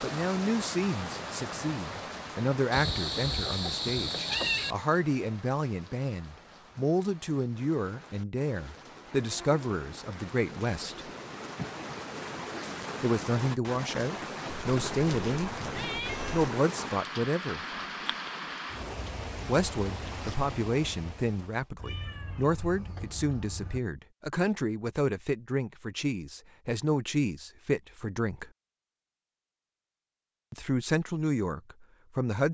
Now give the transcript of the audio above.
But now new scenes succeed, and other actors enter on the stage. A hardy and valiant band, molded to endure and dare, the discoverers of the Great West. There was nothing to wash out, no stain of any kind, no blood spot whatever. Westward, the population thinned rapidly. Northward, it soon disappeared. A country without a fit drink for cheese has no cheese fit for drink. Through central New York, from the Hudson